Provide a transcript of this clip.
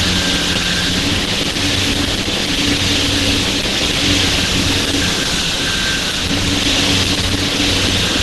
(no speech)